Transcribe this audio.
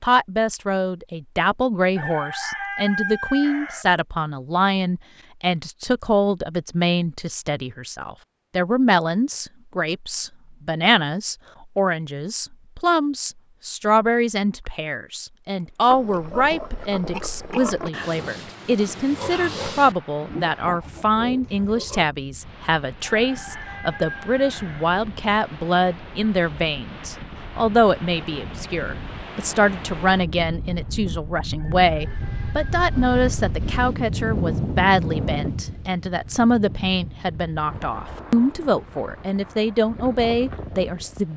Pot Best rode a dapple gray horse, and the queen sat upon a lion and took hold of its mane to steady herself. There were melons, grapes, bananas, oranges, plums, strawberries, and pears, and all were ripe and exquisitely flavored. It is considered probable that our fine English tabbies have a trace of the British wildcat blood in their veins, although it may be obscure. It started to run again in its usual rushing way, but Dot noticed that the cowcatcher was badly bent and that some of the paint had been knocked off. Whom to vote for, and if they don't obey, they are